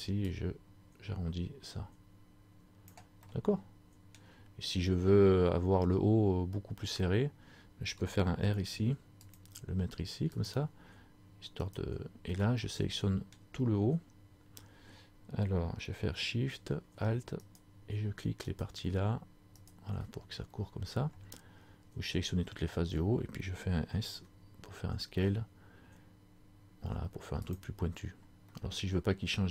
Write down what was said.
si j'arrondis ça. D'accord. Et si je veux avoir le haut beaucoup plus serré, je peux faire un R ici, le mettre ici comme ça, histoire de... Et là je sélectionne tout le haut. Alors je vais faire Shift, Alt, et je clique les parties là, voilà, pour que ça court comme ça. Vous sélectionnez toutes les faces du haut, et puis je fais un S pour faire un scale, voilà, pour faire un truc plus pointu. Alors si je veux pas qu'il change